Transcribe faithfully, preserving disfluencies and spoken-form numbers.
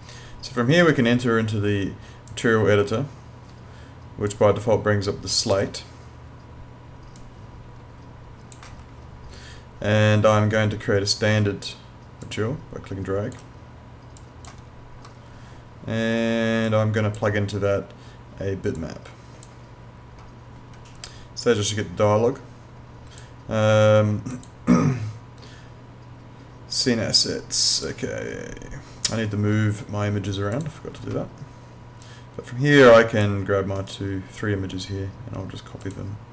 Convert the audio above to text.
So from here we can enter into the material editor, which by default brings up the slate. And I'm going to create a standard material by click and drag. And I'm going to plug into that a bitmap. So just to get the dialog. Um, scene assets. Okay. I need to move my images around. I forgot to do that. But from here I can grab my two, three images here and I'll just copy them